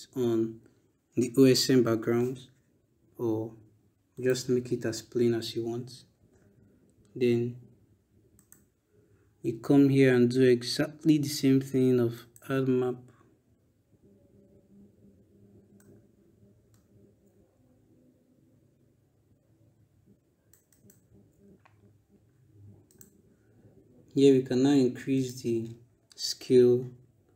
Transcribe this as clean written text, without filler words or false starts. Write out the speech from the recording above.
on the OSM background, or just make it as plain as you want. Then you come here and do exactly the same thing of add map. Here we can now increase the scale